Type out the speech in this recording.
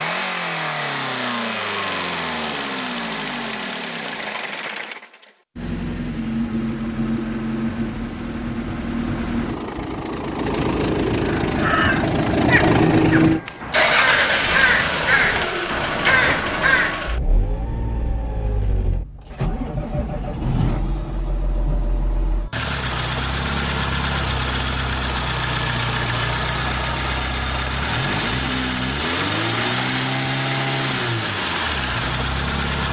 (no speech)